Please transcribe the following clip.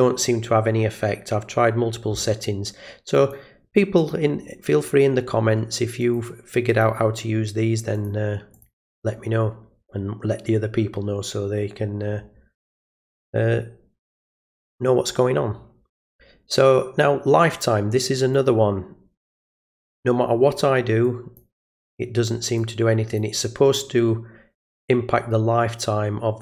don't seem to have any effect. I've tried multiple settings. So people, feel free in the comments, if you've figured out how to use these, then let me know and let the other people know so they can know what's going on. So now lifetime, this is another one. No matter what I do, it doesn't seem to do anything. It's supposed to impact the lifetime of